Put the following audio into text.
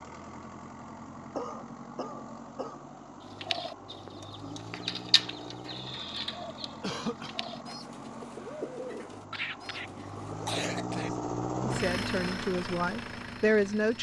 He said, turning to his wife. There is no